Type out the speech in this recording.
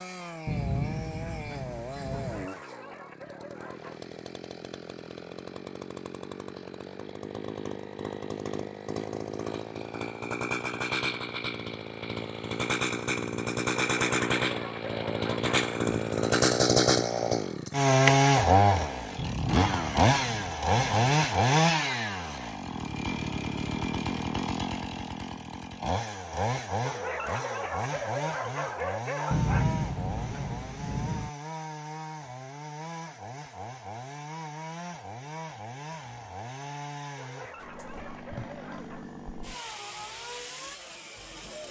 (no speech)